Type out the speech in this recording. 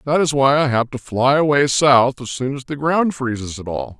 That is why I have to fly away south as soon as the ground freezes at all.